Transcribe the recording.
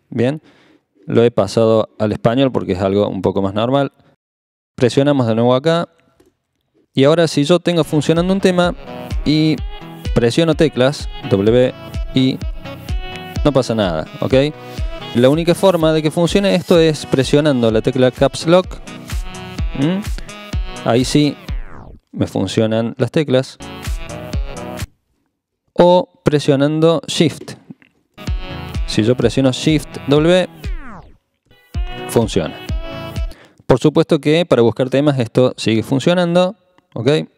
Bien, lo he pasado al español porque es algo un poco más normal. Presionamos de nuevo acá. Y ahora si yo tengo funcionando un tema y presiono teclas, W, I, no pasa nada, ¿ok? La única forma de que funcione esto es presionando la tecla Caps Lock. Ahí sí me funcionan las teclas. O presionando Shift. Si yo presiono Shift W, funciona. Por supuesto que para buscar temas esto sigue funcionando, ¿ok?